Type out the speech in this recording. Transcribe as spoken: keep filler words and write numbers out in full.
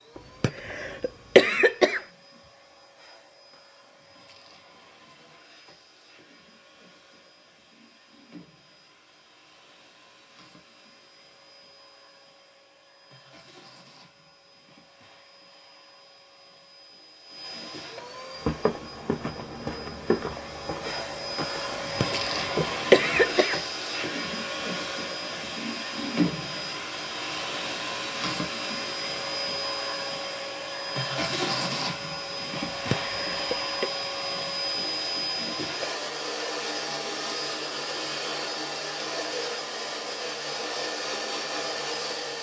(no speech)